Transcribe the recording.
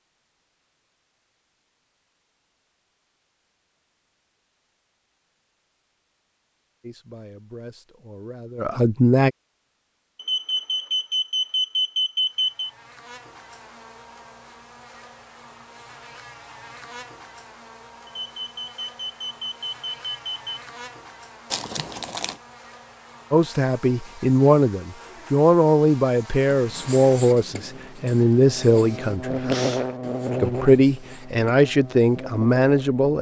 Faced by a breast, or rather a neck. Most happy in one of them, drawn only by a pair of small horses, and in this hilly country. A pretty, and I should think a manageable